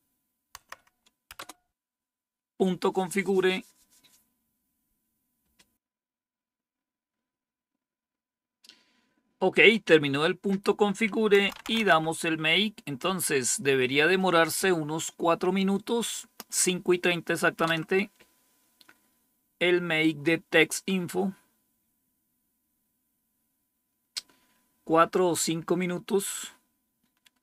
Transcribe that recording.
Punto configure. Ok, terminó el punto configure y damos el make. Entonces debería demorarse unos 4 minutos, 5:30 exactamente, el make de text info. 4 o 5 minutos.